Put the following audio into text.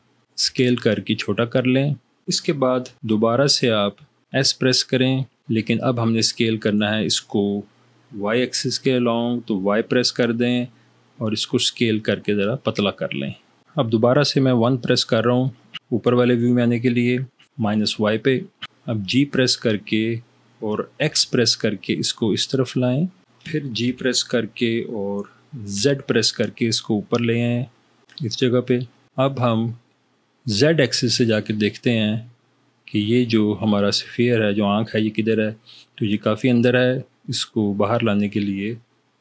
Scale करके छोटा कर लें। इसके बाद दोबारा से आप S प्रेस करें, लेकिन अब हमने स्केल करना है इसको Y एक्सिस के अलॉन्ग, तो Y प्रेस कर दें और इसको स्केल करके ज़रा पतला कर लें। अब दोबारा से मैं 1 प्रेस कर रहा हूँ ऊपर वाले व्यू में आने के लिए, -Y पे। अब G प्रेस करके और X प्रेस करके इसको इस तरफ लाएं, फिर G प्रेस करके और Z प्रेस करके इसको ऊपर ले आएँ इस जगह पे। अब हम Z एक्सिस से जाके देखते हैं कि ये जो हमारा स्फीयर है, जो आँख है, ये किधर है। तो ये काफ़ी अंदर है, इसको बाहर लाने के लिए